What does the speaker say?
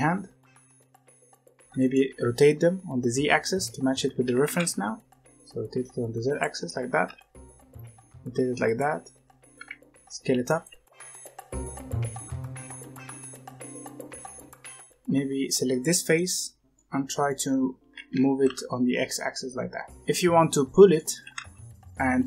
hand. Maybe rotate them on the Z-axis to match it with the reference now. So rotate it on the Z-axis like that. Rotate it like that. Scale it up. Maybe select this face and try to move it on the X-axis like that. If you want to pull it and